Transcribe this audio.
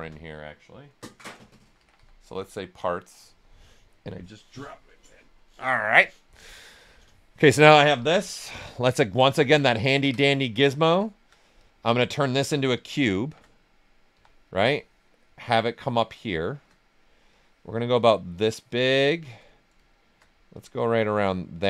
in here actually. So let's say parts, and I just drop it in. All right. Okay, so now I have this. Let's once again that handy dandy gizmo. I'm going to turn this into a cube, right? Have it come up here. We're going to go about this big. Let's go right around there.